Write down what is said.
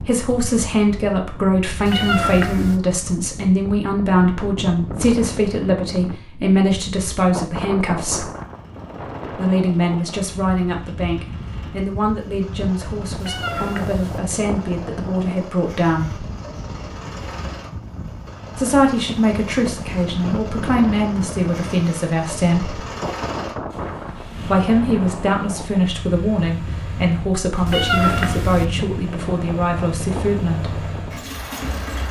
His horse's hand gallop growed fainter and fainter in the distance, and then we unbound poor Jim, set his feet at liberty, and managed to dispose of the handcuffs. The leading man was just riding up the bank, and the one that led Jim's horse was on a bit of a sandbed that the water had brought down. Society should make a truce occasionally, or proclaim an amnesty with offenders of our stamp. By him he was doubtless furnished with a warning, and the horse upon which he left his abode shortly before the arrival of Sir Ferdinand.